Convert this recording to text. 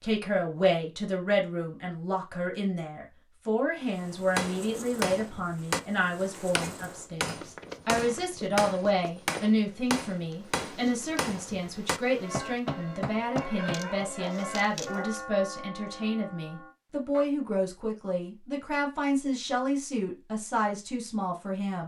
Take her away to the Red Room and lock her in there. 4 hands were immediately laid upon me, and I was borne upstairs. I resisted all the way, a new thing for me, and a circumstance which greatly strengthened the bad opinion Bessie and Miss Abbott were disposed to entertain of me. The boy who grows quickly. The crab finds his Shelley suit a size too small for him.